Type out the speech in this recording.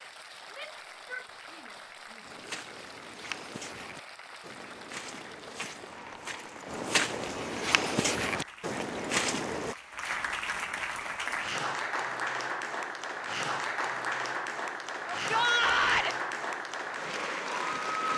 (no speech)